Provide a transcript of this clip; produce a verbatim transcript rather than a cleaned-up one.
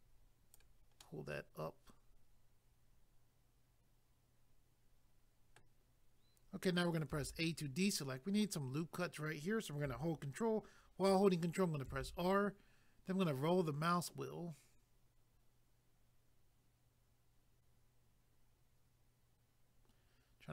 pull that up. Okay, now we're going to press A to deselect. We need some loop cuts right here, so we're going to hold control. While holding control, I'm going to press R. Then I'm going to roll the mouse wheel.